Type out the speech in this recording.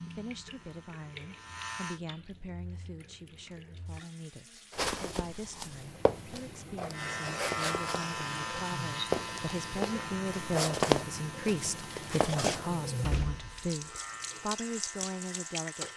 finished her bit of ironing, and began preparing the food she was sure her father needed. But by this time, her experience in the field of hunting had taught her that his present irritability was increased, if not caused, by want of food. "Father is going as a delegate